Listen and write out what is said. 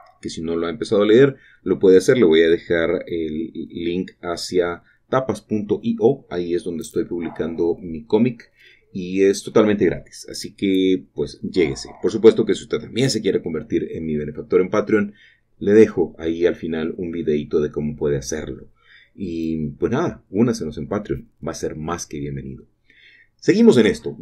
que si no lo ha empezado a leer, lo puede hacer. Le voy a dejar el link hacia tapas.io, ahí es donde estoy publicando mi cómic y es totalmente gratis, así que pues lléguese. Por supuesto que si usted también se quiere convertir en mi benefactor en Patreon, le dejo ahí al final un videito de cómo puede hacerlo. Y pues nada, únasenos en Patreon, va a ser más que bienvenido. Seguimos en esto.